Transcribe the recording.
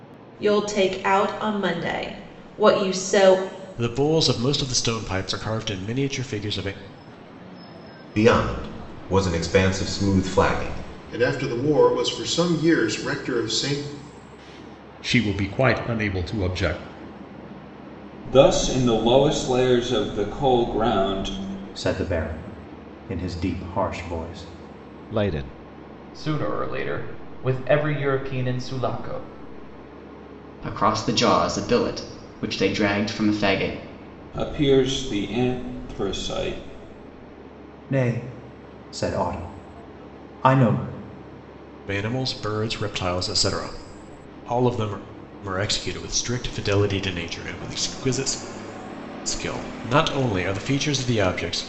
You'll take out on Monday. What you sow. The bowls of most of the stone pipes are carved in miniature figures of. Beyond was an expanse of smooth flagging. And after the war was for some years rector of St. She will be quite unable to object. Thus, in the lowest layers of the coal ground, said the Baron, in his deep, harsh voice. Leyden. Sooner or later, with every European in Sulaco. Across the jaws a billet, which they dragged from a faggot, appears the anthracite. Nay, said Otto, I know her. Animals, birds, reptiles, etc. All of them are executed with strict fidelity to nature and with exquisite skill. Not only are the features of the objects